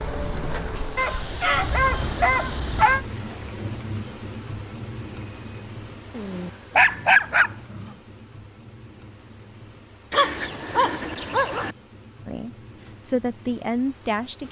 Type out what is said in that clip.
So that the ends dash together.